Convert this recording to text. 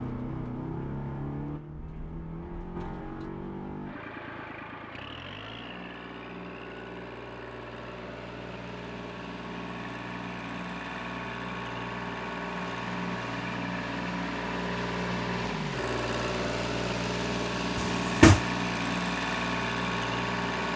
(no speech)